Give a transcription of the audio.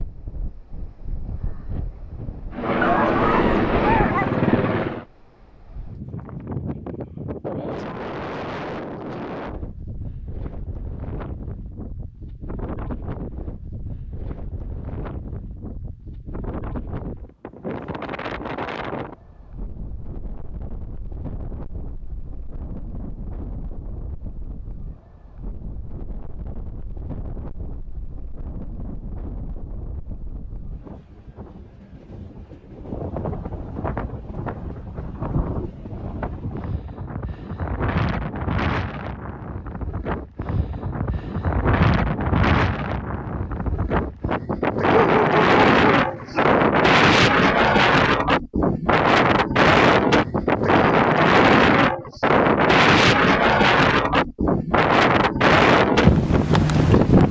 (no speech)